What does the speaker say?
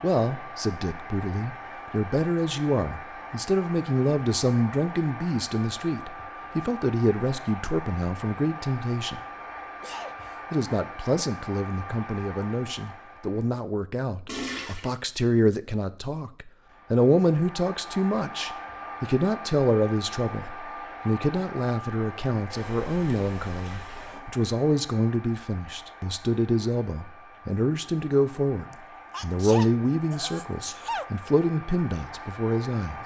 "Well," said Dick brutally, "you're better as you are, instead of making love to some drunken beast in the street." He felt that he had rescued Torpenhow from a great temptation. It is not pleasant to live in the company of a notion that will not work out, a fox terrier that cannot talk, and a woman who talks too much. He could not tell her of his trouble, and he could not laugh at her accounts of her own melancholy, which was always going to be finished. He stood at his elbow and urged him to go forward, and there were only weaving circles and floating pin dots before his eyes.